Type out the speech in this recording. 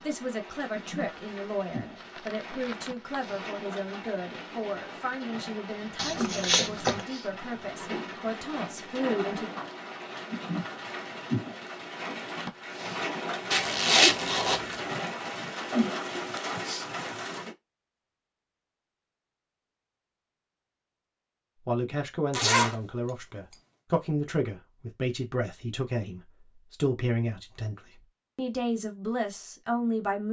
This was a clever trick in the lawyer, but it proved too clever for his own good, for, finding she had been enticed there for some deeper purpose, Hortense flew into... While Lukashka went on with Uncle Eroshka, cocking the trigger, with bated breath he took aim, still peering out intently. Days of bliss only by